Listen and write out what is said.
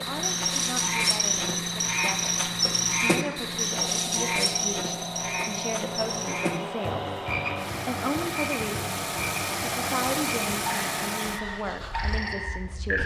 Honestly, not too bad at all, but together. The winner for today is the first week and share the proceeds of the sales. And only for the reason that society brings means of work and existence to its